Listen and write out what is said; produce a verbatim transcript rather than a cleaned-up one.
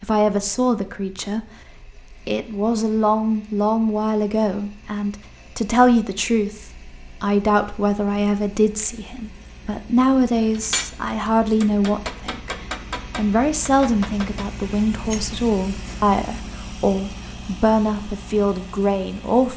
If I ever saw the creature, it was a long, long while ago, and to tell you the truth, I doubt whether I ever did see him. But nowadays, I hardly know what to think, and very seldom think about the winged horse at all. Fire, or burn up a field of grain, or